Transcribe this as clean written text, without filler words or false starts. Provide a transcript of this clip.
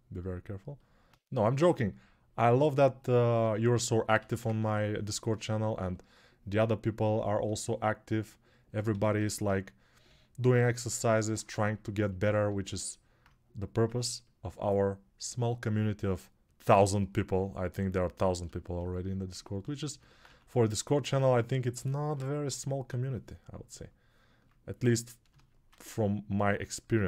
Be very careful. No, I'm joking. I love that you're so active on my Discord channel and the other people are also active. Everybody is like doing exercises, trying to get better, which is the purpose of our small community of 1,000 people. I think there are 1,000 people already in the Discord, which is, for a Discord channel, I think it's not a very small community, I would say. At least from my experience.